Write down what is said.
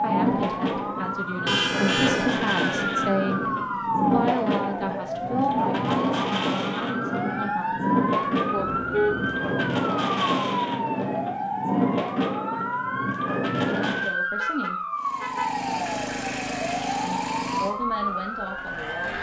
I am different, answered Eunice, and kissed his hands, saying, By Allah, thou hast filled my eyes and my minds and my heart. Quoth Go for singing. And all the men went off on the walk